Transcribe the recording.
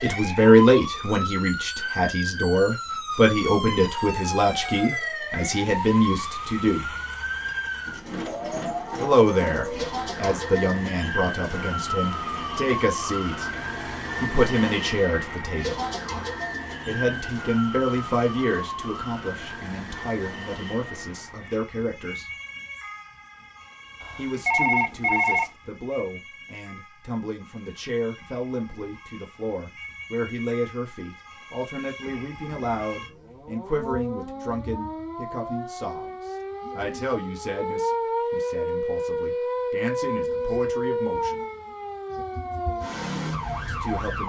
It was very late when he reached Hattie's door, but he opened it with his latchkey, as he had been used to do. "Hello there," as the young man brought up against him. "Take a seat." He put him in a chair at the table. It had taken barely 5 years to accomplish an entire metamorphosis of their characters. He was too weak to resist the blow, and, tumbling from the chair, fell limply to the floor, where he lay at her feet, alternately weeping aloud and quivering with drunken, hiccoughing sobs. "I tell you, Sadness," he said impulsively, "dancing is the poetry of motion." To help him